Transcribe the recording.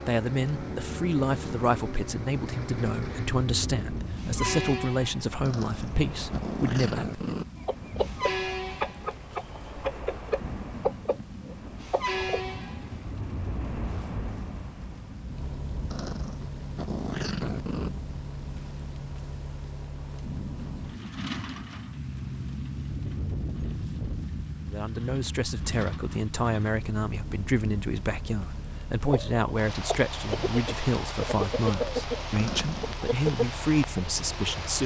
They are the men the free life of the rifle pits enabled him to know and to understand, as the settled relations of home life and peace would never have been. That under no stress of terror could the entire American army have been driven into his backyard and pointed out where it had stretched along a ridge of hills for 5 miles. That he would be freed from suspicion soon.